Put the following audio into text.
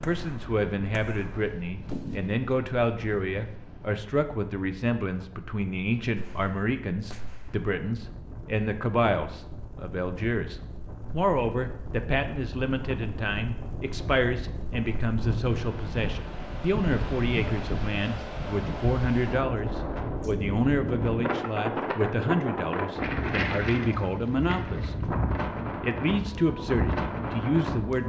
Persons who have inhabited Brittany, and then go to Algeria, are struck with the resemblance between the ancient Armoricans, the Britons, and the Kabyles of Algiers. Moreover, the patent is limited in time, expires, and becomes a social possession. The owner of 40 acres of land with $400, or the owner of a village lot with $100 can hardly be called a monopolist. It leads to absurdity to use the word